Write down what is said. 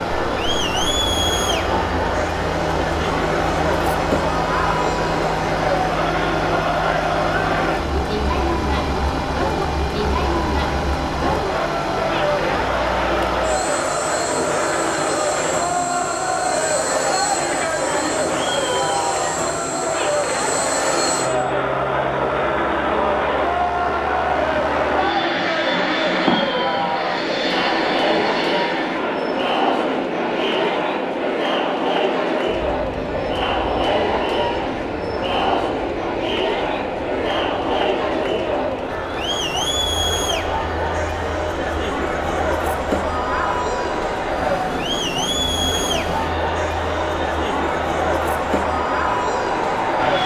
(no speech)